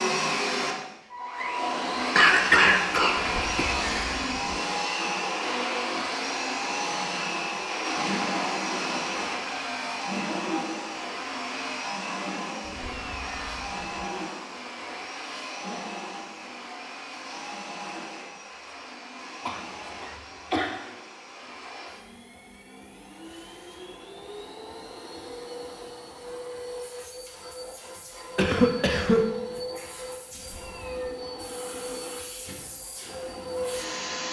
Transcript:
(no speech)